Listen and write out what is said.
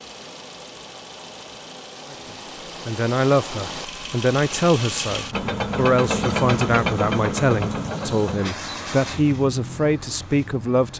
And then I love her, and then I tell her so, or else she'll find it out without my telling. I told him that he was afraid to speak of love